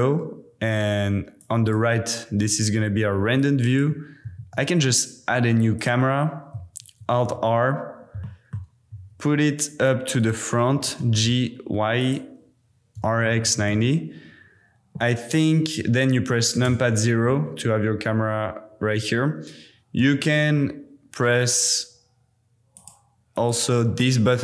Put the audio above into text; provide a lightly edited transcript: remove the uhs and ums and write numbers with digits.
And on the right, this is going to be our rendered view. I can just add a new camera, Alt-R, put it up to the front, GY RX90. I think then you press numpad 0 to have your camera right here. You can press also this button